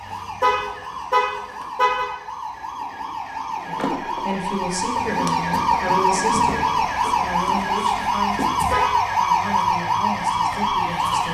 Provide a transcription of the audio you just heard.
And if you will seek her in here, I will assist you.